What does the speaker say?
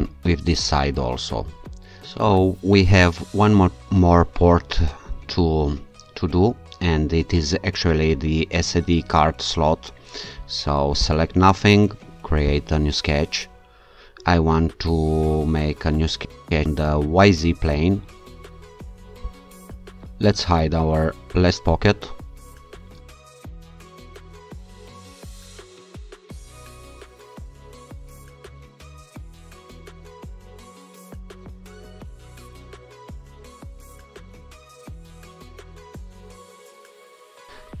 with this side also. So we have one more port to do, and it is actually the SD card slot. So select nothing, create a new sketch. I want to make a new sketch in the YZ plane. Let's hide our last pocket.